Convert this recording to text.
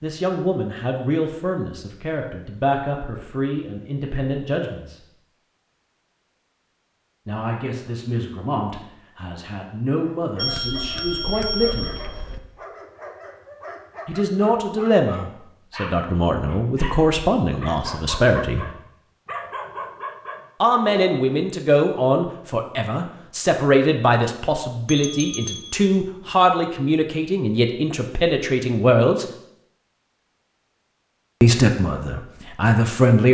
This young woman had real firmness of character to back up her free and independent judgments. Now I guess this Miss Grammont has had no mother since she was quite little. It is not a dilemma, said Dr. Martineau, with a corresponding loss of asperity. Are men and women to go on forever, separated by this possibility into two hardly communicating and yet interpenetrating worlds? Stepmother, either friendly